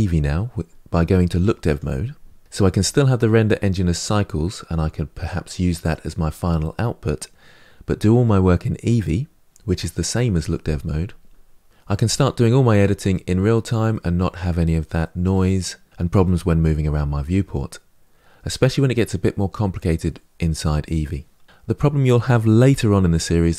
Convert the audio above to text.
Eevee now by going to look dev mode. So I can still have the render engine as cycles, and I can perhaps use that as my final output, but do all my work in Eevee, which is the same as look dev mode. I can start doing all my editing in real time and not have any of that noise and problems when moving around my viewport, especially when it gets a bit more complicated inside Eevee. The problem you'll have later on in the series